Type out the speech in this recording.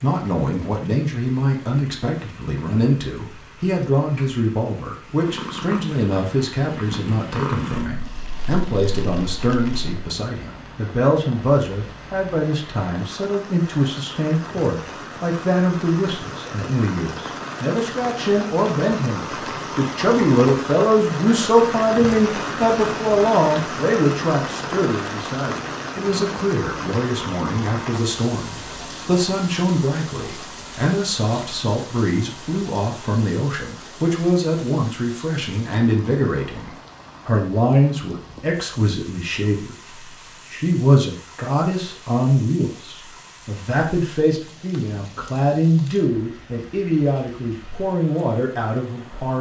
Not knowing what danger he might unexpectedly run into, he had drawn his revolver, which, strangely enough, his captors had not taken from him, and placed it on the stern seat beside him. The Belgian buzzer had by this time settled into a sustained chord, like that of the whistles at New Year's. "Never scratch him or bend him. The chubby little fellows do so pardon me that before long they would trot sturdily beside you." It was a clear, glorious morning after the storm. The sun shone brightly, and a soft salt breeze blew off from the ocean, which was at once refreshing and invigorating. Her lines were exquisitely shapely. She was a goddess on wheels, a vapid-faced female clad in dew and idiotically pouring water out of a